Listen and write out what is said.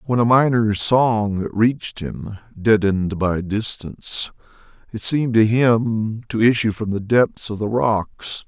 When a miner's song reached him, deadened by distance, it seemed to him to issue from the depths of the rocks,